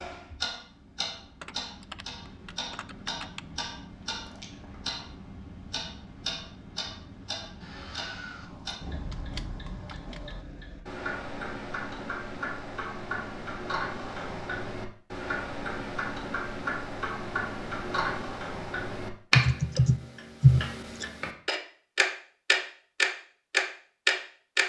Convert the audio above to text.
(no speech)